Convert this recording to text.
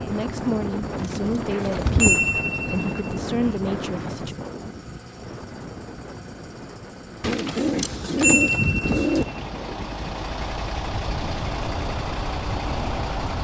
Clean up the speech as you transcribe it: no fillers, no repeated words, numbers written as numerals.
Next morning, as soon as daylight appeared, and he could discern the nature of the situation,